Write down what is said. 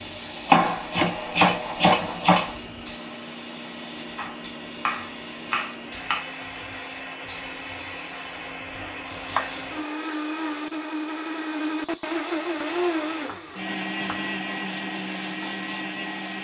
(no speech)